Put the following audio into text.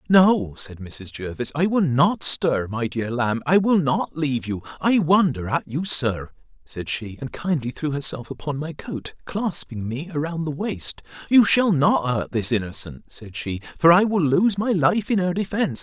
"No," said Mrs. Jervis, "I will not stir, my dear lamb. I will not leave you. I wonder at you, sir," said she, and kindly threw herself upon my coat, clasping me around the waist. "You shall not hurt this innocent," said she, "for I will lose my life in her defence.